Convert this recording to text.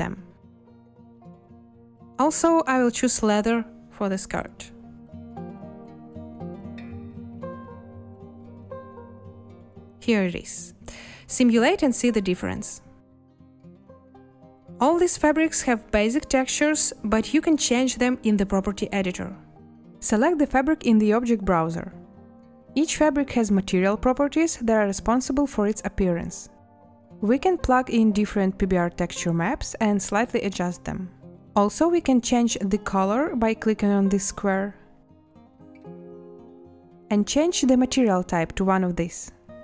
them. Also, I will choose leather for the skirt. Here it is. Simulate and see the difference. All these fabrics have basic textures, but you can change them in the property editor. Select the fabric in the object browser. Each fabric has material properties that are responsible for its appearance. We can plug in different PBR texture maps and slightly adjust them. Also, we can change the color by clicking on this square and change the material type to one of these.